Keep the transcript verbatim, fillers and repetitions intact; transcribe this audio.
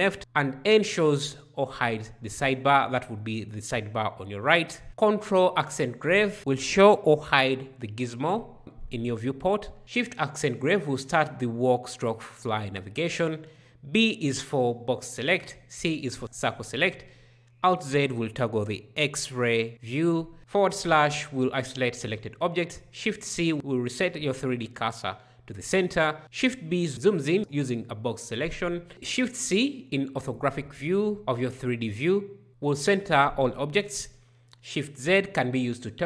left, and N shows or hides the sidebar. That would be the sidebar on your right. Control accent grave will show or hide the gizmo in your viewport. Shift accent grave will start the walk stroke fly navigation. B is for box select. C is for circle select. Alt Z will toggle the X-ray view. Forward slash will isolate selected objects. Shift C will reset your three D cursor to the center. Shift B zooms in using a box selection. Shift C in orthographic view of your three D view will center all objects. Shift Z can be used to